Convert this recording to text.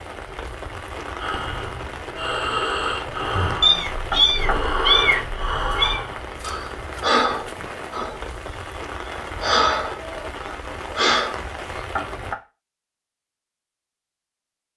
(no speech)